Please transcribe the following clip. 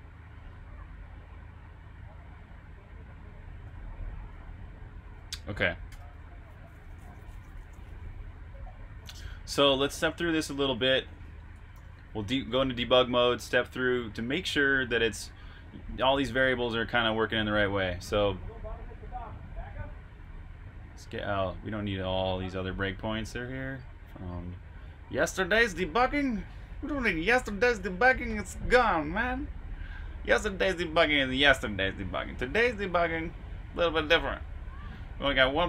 Okay. So let's step through this a little bit. We'll go into debug mode, step through to make sure that it's all these variables are kind of working in the right way. So let's get out. We don't need all these other breakpoints that are here. Yesterday's debugging? We don't need yesterday's debugging. It's gone, man. Yesterday's debugging is yesterday's debugging. Today's debugging, a little bit different. We only got one